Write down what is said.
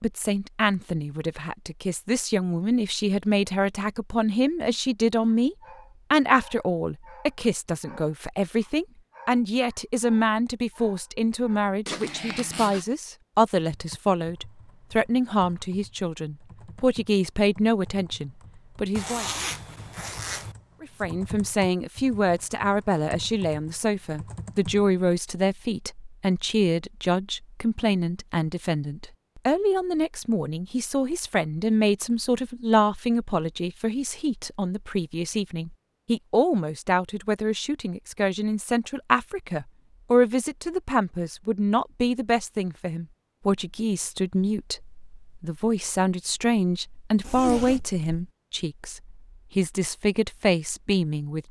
But St. Anthony would have had to kiss this young woman if she had made her attack upon him as she did on me. And after all, a kiss doesn't go for everything. And yet is a man to be forced into a marriage which he despises? Other letters followed, threatening harm to his children. Portuguese paid no attention, but his wife refrained from saying a few words to Arabella as she lay on the sofa. The jury rose to their feet and cheered judge, complainant, and defendant. Early on the next morning he saw his friend and made some sort of laughing apology for his heat on the previous evening. He almost doubted whether a shooting excursion in Central Africa or a visit to the Pampas would not be the best thing for him. Portuguese stood mute. The voice sounded strange and far away to him, cheeks, his disfigured face beaming with